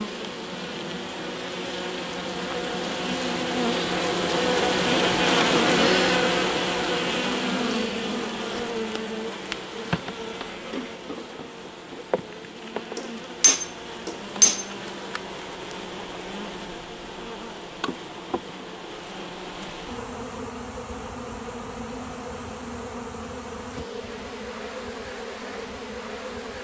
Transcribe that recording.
(no speech)